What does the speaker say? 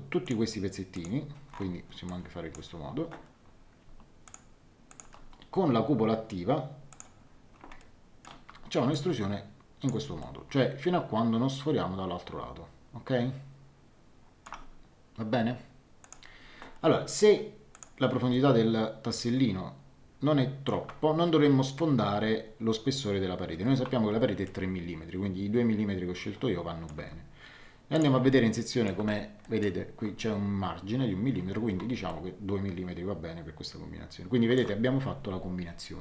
tutti questi pezzettini, quindi possiamo anche fare in questo modo, con la cupola attiva c'è un'estrusione in questo modo, cioè fino a quando non sforiamo dall'altro lato, ok? Va bene? Allora, se la profondità del tassellino non è troppo, non dovremmo sfondare lo spessore della parete. Noi sappiamo che la parete è 3 mm, quindi i 2 mm che ho scelto io vanno bene. E andiamo a vedere in sezione, come vedete qui c'è un margine di 1 mm, quindi diciamo che 2 mm va bene per questa combinazione. Quindi vedete, abbiamo fatto la combinazione.